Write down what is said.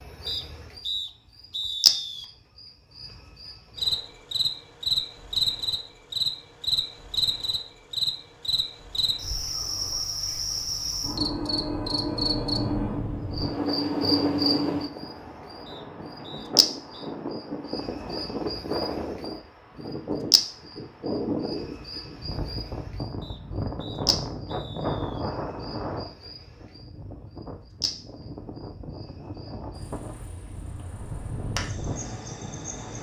(no speech)